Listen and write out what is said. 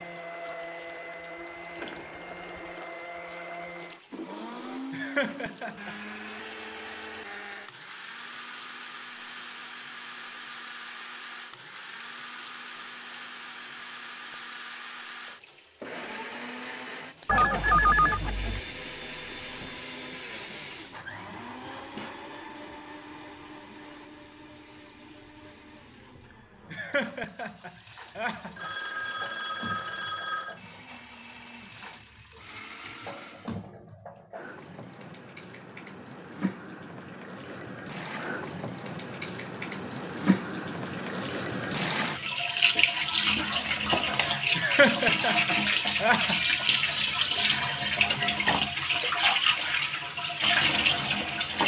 (no speech)